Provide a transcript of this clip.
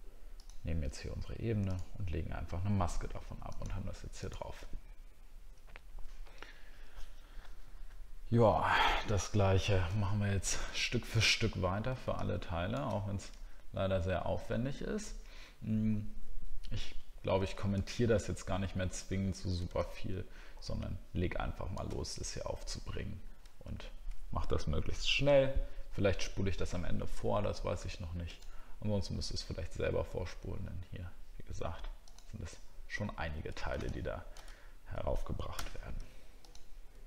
Nehmen jetzt hier unsere Ebene und legen einfach eine Maske davon ab und haben das jetzt hier drauf. Ja, das gleiche machen wir jetzt Stück für Stück weiter für alle Teile, auch wenn es leider sehr aufwendig ist. Ich glaube, ich kommentiere das jetzt gar nicht mehr zwingend so super viel, sondern lege einfach mal los, das hier aufzubringen und mache das möglichst schnell. Vielleicht spule ich das am Ende vor, das weiß ich noch nicht. Ansonsten müsst ihr es vielleicht selber vorspulen, denn hier, wie gesagt, sind es schon einige Teile, die da heraufgebracht werden.